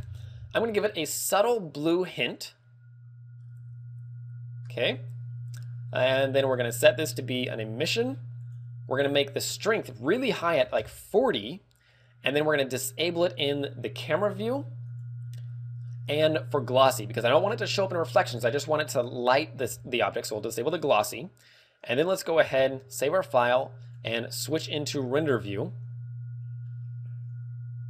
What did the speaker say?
I'm going to give it a subtle blue hint. Okay. And then we're going to set this to be an emission. We're going to make the strength really high at like 40. And then we're going to disable it in the camera view and for glossy, because I don't want it to show up in reflections. I just want it to light the object. So we'll disable the glossy. And then let's go ahead, save our file, and switch into render view.